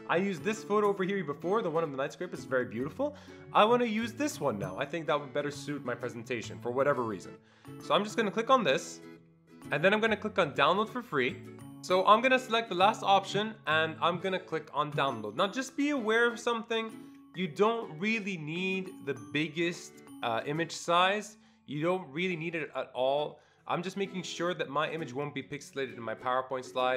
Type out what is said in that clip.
I used this photo over here before, the one of the night scraper is very beautiful. I want to use this one now. I think that would better suit my presentation for whatever reason. So I'm just going to click on this, and then I'm going to click on download for free. So I'm going to select the last option, and I'm going to click on download. Now just be aware of something. You don't really need the biggest image size. You don't really need it at all. I'm just making sure that my image won't be pixelated in my PowerPoint slide.